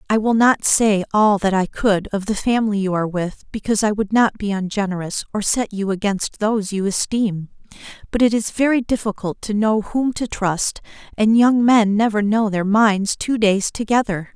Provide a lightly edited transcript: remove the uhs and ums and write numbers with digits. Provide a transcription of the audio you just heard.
I will not say all that I could of the family you are with, because I would not be ungenerous or set you against those you esteem. But it is very difficult to know whom to trust, and young men never know their minds 2 days together.